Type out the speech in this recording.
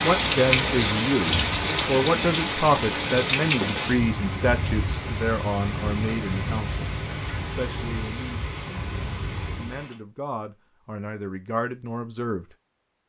What then is used? For what does it profit that many decrees and statutes thereon are made in the council, especially when these, commanded of God, are neither regarded nor observed?